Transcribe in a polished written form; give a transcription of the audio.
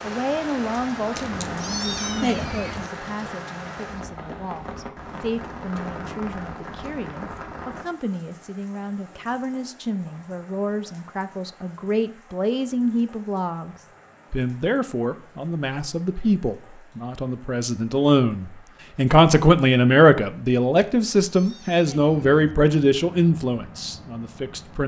Away in a long vaulted room, whose only approach was a passage in the thickness of the walls, safe from the intrusion of the curious, a company is sitting round a cavernous chimney where roars and crackles a great blazing heap of logs. Bent therefore on the mass of the people, not on the president alone. And consequently in America, the elective system has no very prejudicial influence on the fixed principle